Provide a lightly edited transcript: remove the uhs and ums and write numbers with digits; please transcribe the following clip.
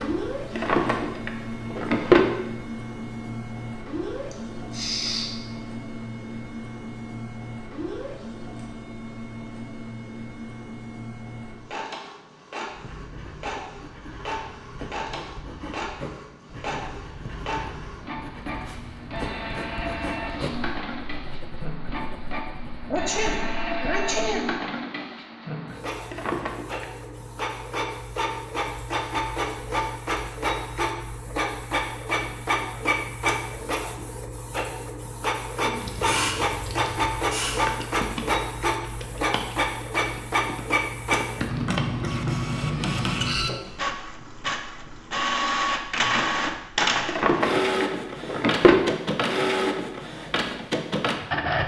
(no speech)